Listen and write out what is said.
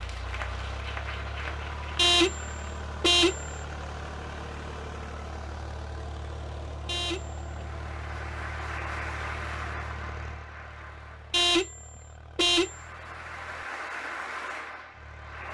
(no speech)